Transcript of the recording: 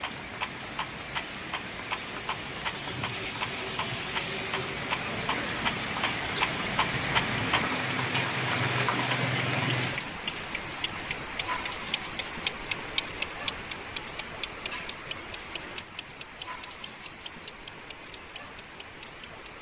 (no speech)